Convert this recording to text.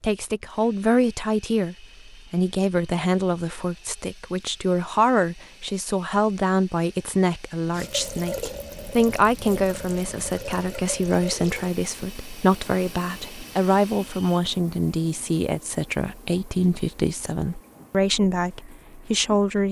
Take stick, hold very tight here." And he gave her the handle of the forked stick, which to her horror she saw held down by its neck a large snake. "Think I can go for Missa," said Kadok as he rose and tried his foot. "Not very bad." Arrival from Washington, D.C., etc., 1857. Ration bag. His shoulder,